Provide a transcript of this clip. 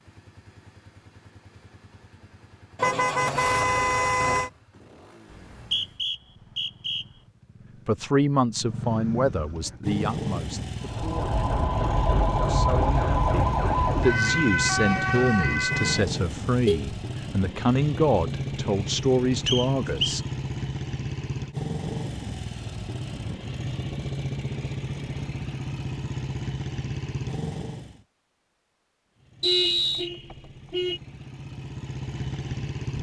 For 3 months of fine weather was the utmost. The poor Penelope was so unhappy that Zeus sent Hermes to set her free, and the cunning god told stories to Argus.